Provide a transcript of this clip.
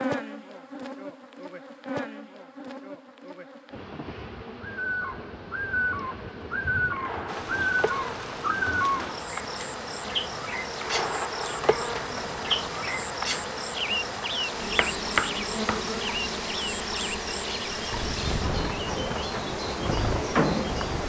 (no speech)